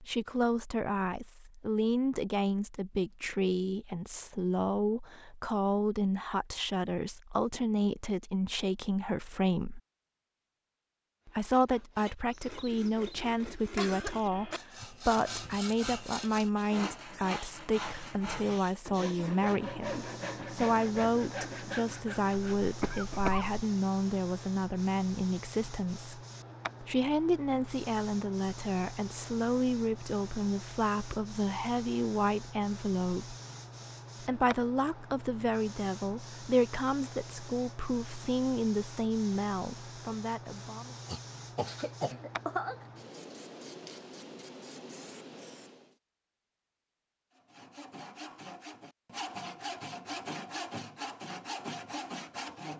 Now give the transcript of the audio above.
She closed her eyes, leaned against a big tree, and slow, cold, and hot shudders alternated in shaking her frame. I saw that I'd practically no chance with you at all, but I made up my mind I'd stick until I saw you marry him. So I wrote just as I would if I hadn't known there was another man in existence. She handed Nancy Ellen the letter and slowly ripped open the flap of the heavy white envelope. And by the luck of the very devil, there comes that school-proof thing in the same mail from that abominable...